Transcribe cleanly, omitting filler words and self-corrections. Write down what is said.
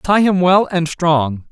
Tie him well and strong.